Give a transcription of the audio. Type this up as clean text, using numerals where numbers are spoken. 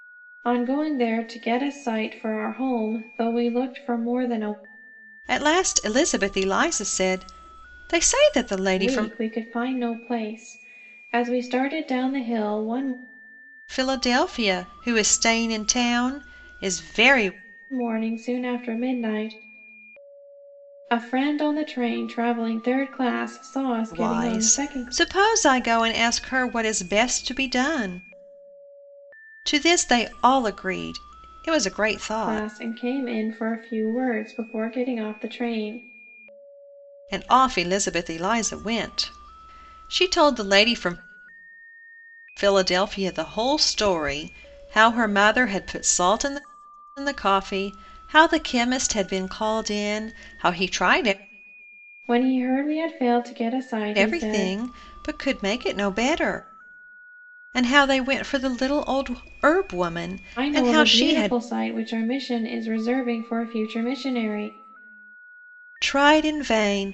On going there to get a site for our home, though we looked for more than a week, at last Elizabeth Eliza said, "They say that the lady from..." We could find no place. As we started down the hill one Philadelphia, who is staying in town, is very morning, soon after midnight, a friend on the train traveling 3rd class saw us getting on 2nd. Suppose I go and ask her what is best to be done." To this they all agreed. It was a great thought. And came in for a few words before getting off the train. And off Elizabeth Eliza went. She told the lady from Philadelphia the whole story, how her mother had put salt in the coffee, how the chemist had been called in, how he tried it. When he heard we had failed to get a site, everything, but could make it no better. And how they went for the little old herb woman, and how she had site which our mission is reserving for a future missionary. Tried in vain.